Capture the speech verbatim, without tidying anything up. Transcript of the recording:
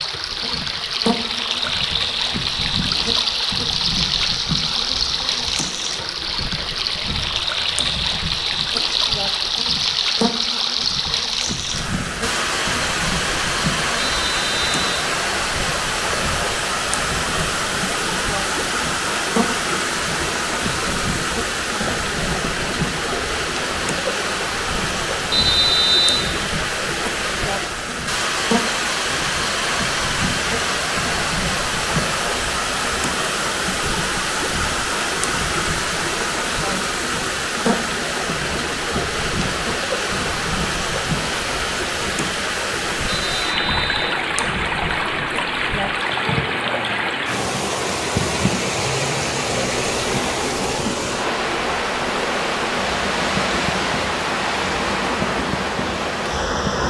(no speech)